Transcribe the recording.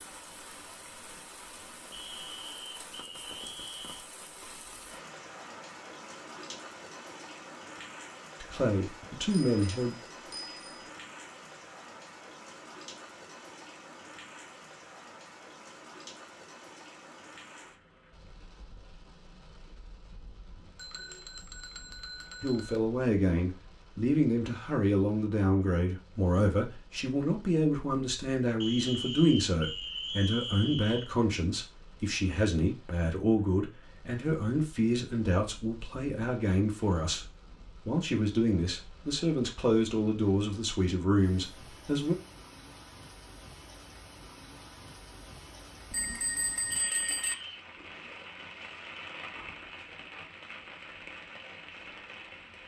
Finally, the two men heard Hill fell away again, leaving them to hurry along the downgrade. Moreover, she will not be able to understand our reason for doing so, and her own bad conscience, if she has any, bad or good, and her own fears and doubts will play our game for us. While she was doing this, the servants closed all the doors of the suite of rooms, as well.